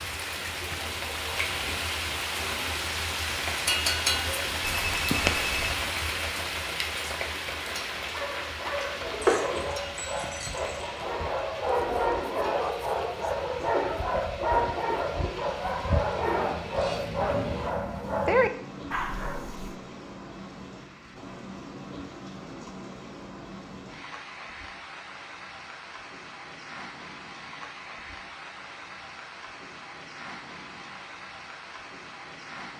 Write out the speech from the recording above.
(no speech)